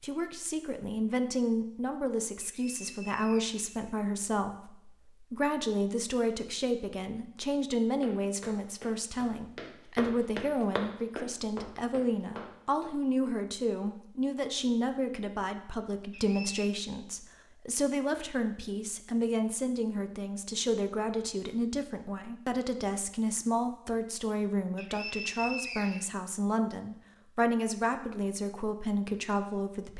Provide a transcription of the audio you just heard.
She worked secretly, inventing numberless excuses for the hours she spent by herself. Gradually, the story took shape again, changed in many ways from its first telling, and with the heroine rechristened Evelina. All who knew her, too, knew that she never could abide public demonstrations, so they left her in peace and began sending her things to show their gratitude in a different way. Sat at a desk in a small third-story room of Dr. Charles Burney's house in London, writing as rapidly as her quill pen could travel over the